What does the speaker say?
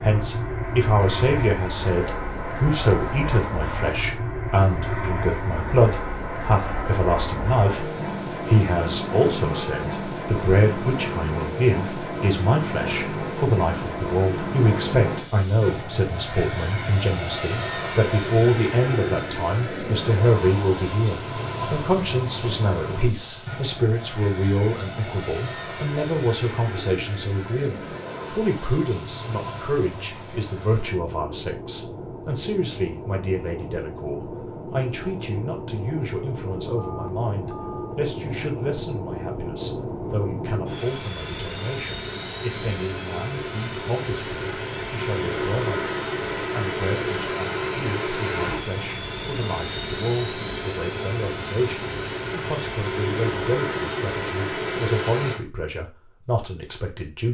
Hence, if our Saviour has said, Whoso eateth my flesh, and drinketh my blood, hath everlasting life, he has also said, The bread which I will give is my flesh, for the life of the world. You expect, I know, said Miss Portman, ingenuously, that before the end of that time, Mr. Hervey will be here. Her conscience was now at peace, her spirits were real and equable, and never was her conversation so agreeable. Fully prudence, not courage, is the virtue of our sex. And seriously, my dear Lady Delacour, I entreat you not to use your influence over my mind, lest you should lessen my happiness, though you cannot alter my determination. If any man eat of this bread, he shall live forever. And the bread which I will give is my flesh, for the life of the world, the welfare of the nation. And consequently Lady Delacour's gratitude was a voluntary pleasure, not an expected duty.